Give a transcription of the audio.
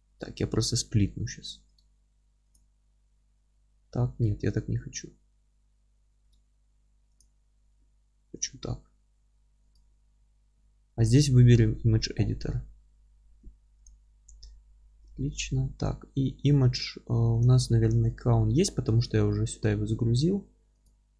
Так, я просто сплитну сейчас. Так, нет, я так не хочу. Хочу так. А здесь выберем Image Editor. Отлично. Так, и Image у нас, наверное, наверняка он есть, потому что я уже сюда его загрузил.